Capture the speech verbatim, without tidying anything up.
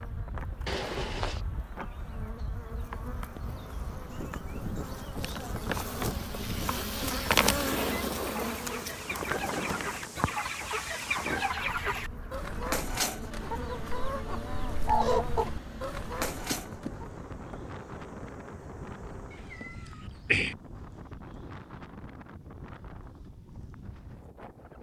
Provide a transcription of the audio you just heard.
(no speech)